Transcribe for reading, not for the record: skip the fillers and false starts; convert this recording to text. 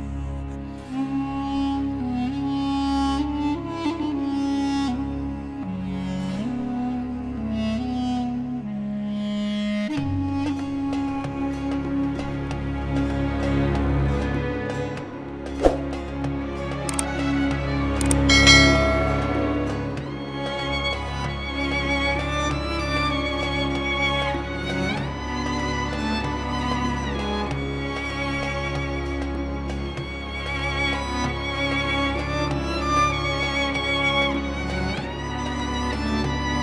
(no speech)